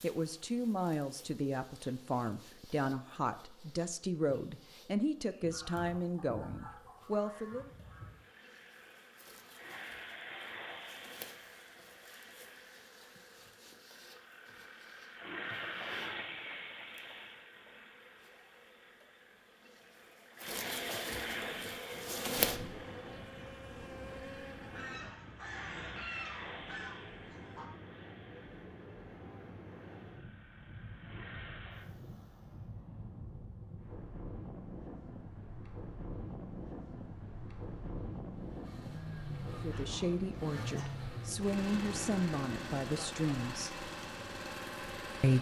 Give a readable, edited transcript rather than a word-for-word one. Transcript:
It was 2 miles to the Appleton farm, down a hot, dusty road, and he took his time in going. Well, for little... With a shady orchard, swinging her sunbonnet by the streams.